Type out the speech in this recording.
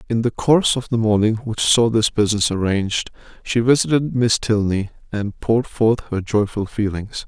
In the course of the morning which saw this business arranged, she visited Miss Tilney, and poured forth her joyful feelings.